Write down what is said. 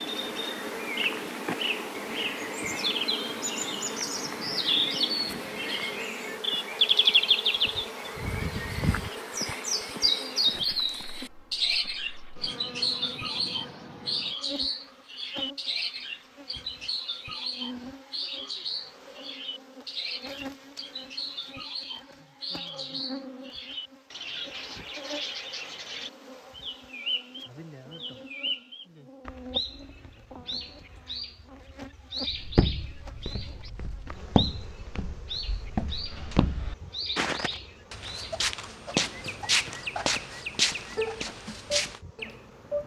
(no speech)